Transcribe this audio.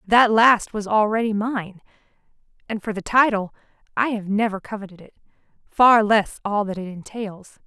That last was already mine. And for the title, I have never coveted it, far less all that it entails.